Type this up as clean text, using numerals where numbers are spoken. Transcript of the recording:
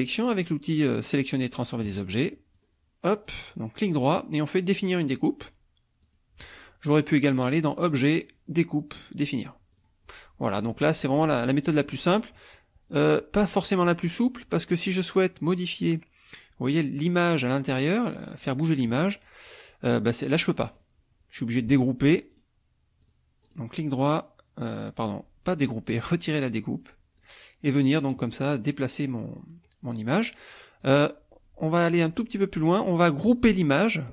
Avec l'outil sélectionner, transformer des objets. Hop, donc clic droit, et on fait définir une découpe. J'aurais pu également aller dans objet, découpe, définir. Voilà, donc là c'est vraiment la méthode la plus simple. Pas forcément la plus souple, parce que si je souhaite modifier, vous voyez, l'image à l'intérieur, faire bouger l'image, là je peux pas. Je suis obligé de dégrouper. Donc clic droit, pardon, pas dégrouper, retirer la découpe, et venir donc comme ça déplacer mon image. On va aller un tout petit peu plus loin, on va grouper l'image.